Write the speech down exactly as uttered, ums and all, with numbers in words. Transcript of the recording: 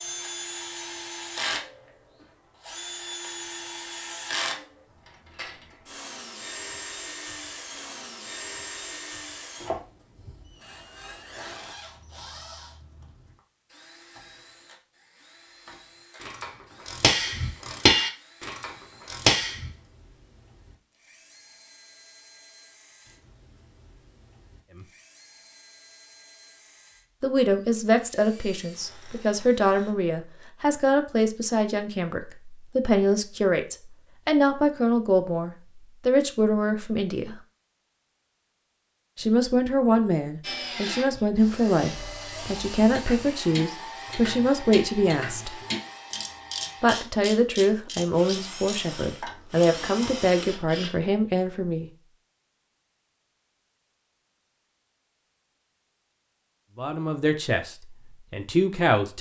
The widow is vexed out of patience because her daughter Maria has got a place beside young Cambric, the penniless curate, and not by Colonel Goldmore, the rich widower from India. She must win her one man, and she must win him for life, but she cannot pick or choose, for she must wait to be asked. But, to tell you the truth, I am only his poor shepherd, and I have come to beg your pardon for him and for me. Bottom of their chest, and two cows